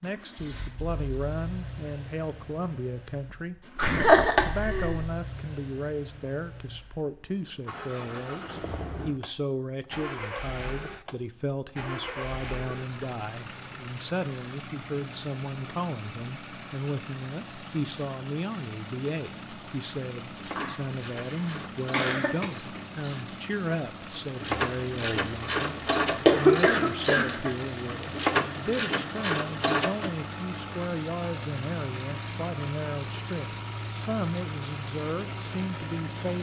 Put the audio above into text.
Next is the Bloody Run in Hail Columbia country. Tobacco enough can be raised there to support 2 such railroads. He was so wretched and tired that he felt he must lie down and die. And suddenly he heard someone calling him, and looking up, he saw Leone, the aide. He said, "Son of Adam, where are you going?" "Cheer up," said the very old man. "Unless you're set here with a bit of string is only a few square yards in area, quite a narrow strip. Some, it was observed, seemed to be